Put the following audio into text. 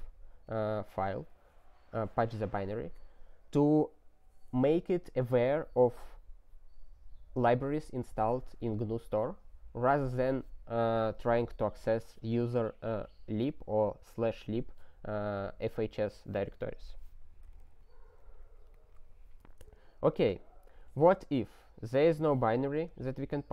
file, patch the binary, to make it aware of libraries installed in GNU Store, rather than trying to access user lib or /lib FHS directories. Okay, what if there is no binary that we can